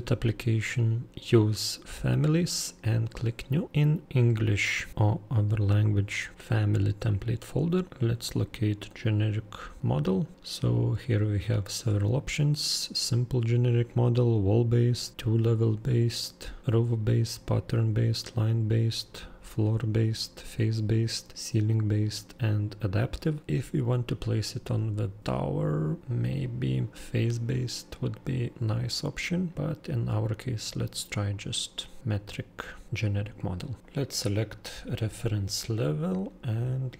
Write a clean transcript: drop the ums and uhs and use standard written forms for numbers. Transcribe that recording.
application, use families and click new in English or other language family template folder. Let's locate generic model. So here we have several options: simple generic model, wall-based, two-level based, row-based, pattern-based, line-based, floor-based, face-based, ceiling-based, and adaptive. If we want to place it on the tower, maybe face-based would be a nice option, but in our case, let's try just metric generic model. Let's select reference level and